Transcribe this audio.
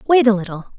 Wait a little.